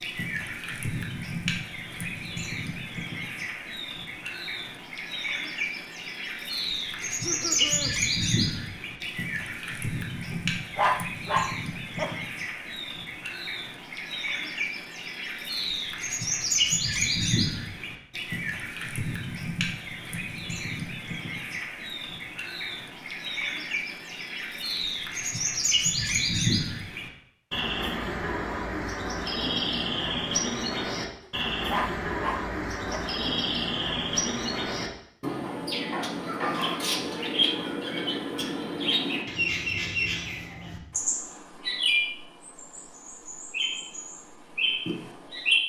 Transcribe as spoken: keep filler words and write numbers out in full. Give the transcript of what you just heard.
(no speech)